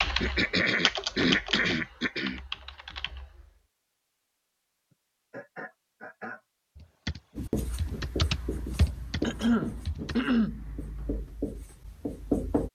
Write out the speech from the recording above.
(no speech)